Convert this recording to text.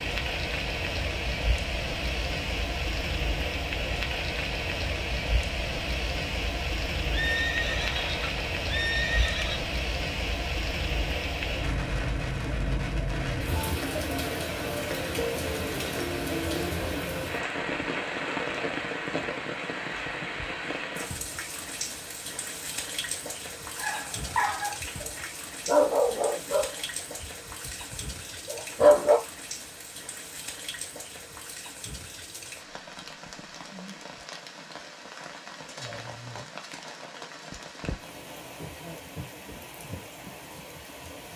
(no speech)